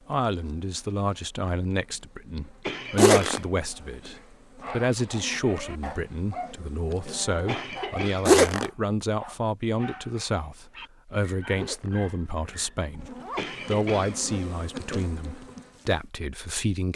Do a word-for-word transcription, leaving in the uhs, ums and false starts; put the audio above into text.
Ireland is the largest island next to Britain, and lies to the west of it. But as it is shorter than Britain to the north, so, on the other hand, it runs out far beyond it to the south, over against the northern part of Spain. There are wide sea lies between them, adapted for feeding